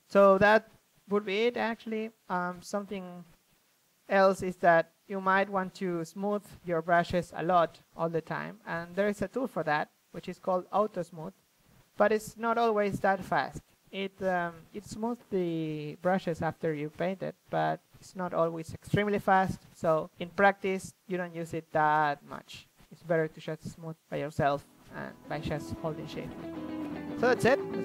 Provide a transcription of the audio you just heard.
So that would be it actually. Something else is that you might want to smooth your brushes a lot all the time, and there is a tool for that which is called Auto Smooth, but it's not always that fast. It smooths the brushes after you paint it, but it's not always extremely fast, so in practice you don't use it that much. It's better to just smooth by yourself and by just holding shape. So that's it.